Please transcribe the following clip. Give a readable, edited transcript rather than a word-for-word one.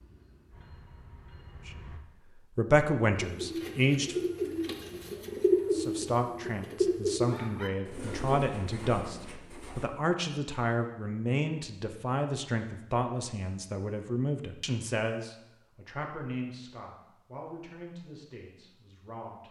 Rebecca Winters, aged of stock tramped the sunken grave and trod it into dust, but the arch of the tire remained to defy the strength of thoughtless hands that would have removed it. And says, a trapper named Scott, while returning to the States, was robbed